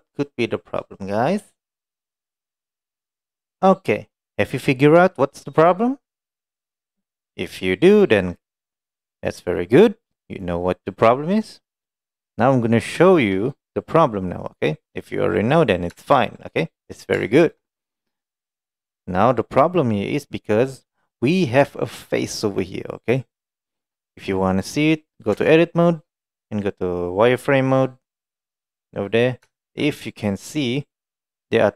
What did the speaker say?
could be the problem, guys? Okay, have you figured out what's the problem? If you do, then that's very good. You know what the problem is. Now I'm going to show you the problem now, okay? If you already know, then it's fine, okay? It's very good. Now the problem here is because we have a face over here, okay? If you want to see it, go to edit mode and go to wireframe mode over there. If you can see, there are